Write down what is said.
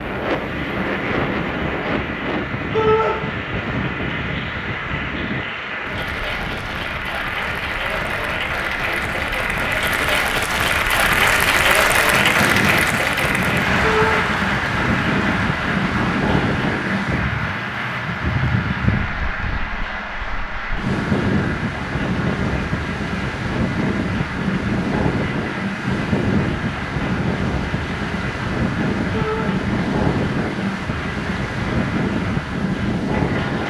(no speech)